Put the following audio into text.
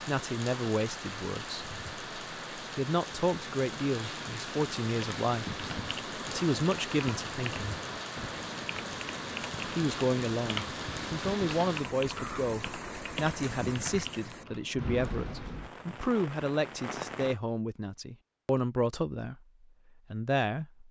Natty never wasted words. He had not talked a great deal in his 14 years of life, but he was much given to thinking. He was going alone. Since only one of the boys could go, Natty had insisted that it should be Everett, and Prue had elected to stay home with Natty, born and brought up there, and there,